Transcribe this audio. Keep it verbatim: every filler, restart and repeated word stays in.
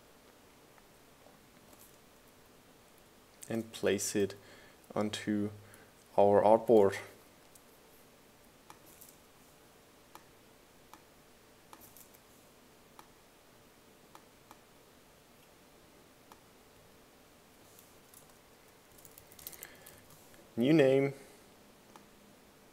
and place it onto our artboard. New name,